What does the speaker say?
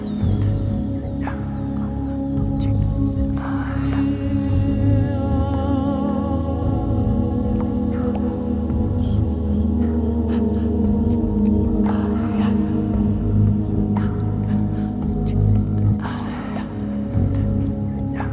(no speech)